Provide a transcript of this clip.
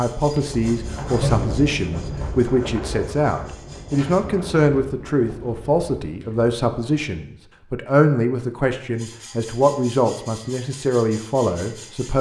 hypotheses or suppositions with which it sets out. It is not concerned with the truth or falsity of those suppositions, but only with the question as to what results must necessarily follow,